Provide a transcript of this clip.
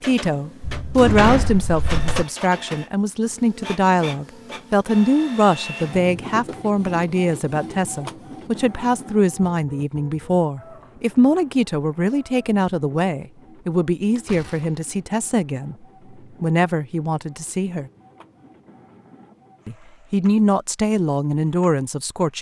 Tito, who had roused himself from his abstraction and was listening to the dialogue, felt a new rush of the vague, half-formed ideas about Tessa, which had passed through his mind the evening before. If Monna Ghita were really taken out of the way, it would be easier for him to see Tessa again, whenever he wanted to see her. He need not stay long in endurance of scorching